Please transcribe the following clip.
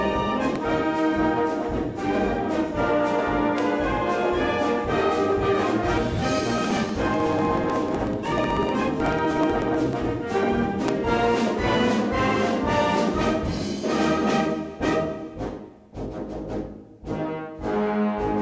(no speech)